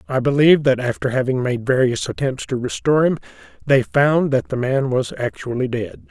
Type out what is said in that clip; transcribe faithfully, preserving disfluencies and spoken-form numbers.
I believe that after having made various attempts to restore him, they found that the man was actually dead.